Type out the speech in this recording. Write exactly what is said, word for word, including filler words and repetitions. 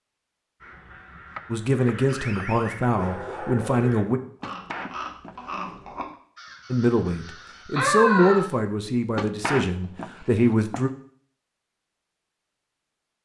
was given against him upon a foul when fighting a wit in middleweight, and so mortified was he by the decision that he withdrew